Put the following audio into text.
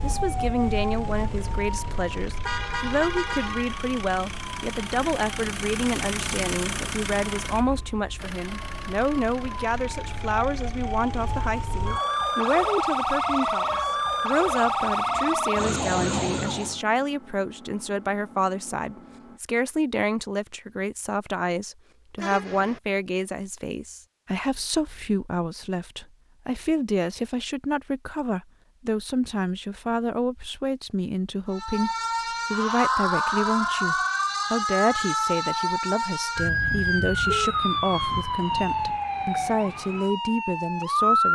This was giving Daniel one of his greatest pleasures. Though he could read pretty well, yet the double effort of reading and understanding what he read was almost too much for him. No, we gather such flowers as we want off the high seas, and wear them till the perfume calls. Rosa thought of true sailor's gallantry as she shyly approached and stood by her father's side, scarcely daring to lift her great soft eyes to have one fair gaze at his face. I have so few hours left. I feel, dear, as if I should not recover, though sometimes your father overpersuades me into hoping. You will write directly, won't you? How dared he say that he would love her still, even though she shook him off with contempt? Anxiety lay deeper than the source of